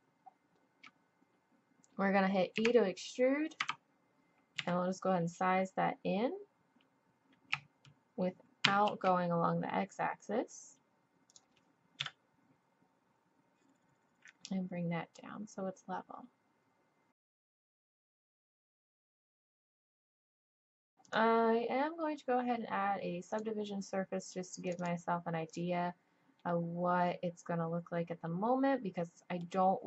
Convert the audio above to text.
We're going to hit E to extrude, and we'll just go ahead and size that in without going along the x-axis. And bring that down so it's level. I am going to go ahead and add a subdivision surface just to give myself an idea of what it's going to look like at the moment, because I don't